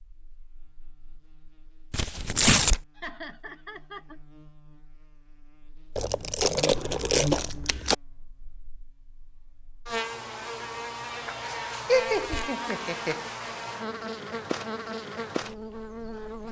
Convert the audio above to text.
(no speech)